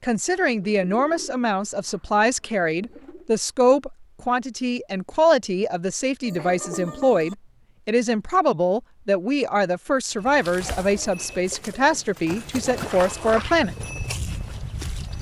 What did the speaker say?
Considering the enormous amounts of supplies carried, the scope, quantity, and quality of the safety devices employed, it is improbable that we are the first survivors of a subspace catastrophe to set course for a planet.